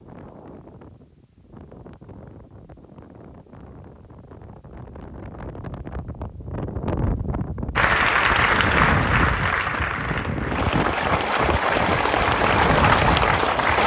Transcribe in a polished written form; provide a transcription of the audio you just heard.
(no speech)